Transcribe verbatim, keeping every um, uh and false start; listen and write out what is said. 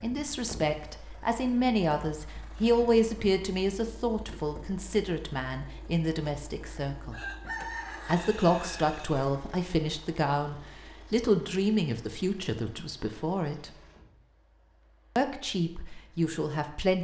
In this respect, as in many others, he always appeared to me as a thoughtful, considerate man in the domestic circle. As the clock struck twelve, I finished the gown, little dreaming of the future that was before it. Work cheap, you shall have plenty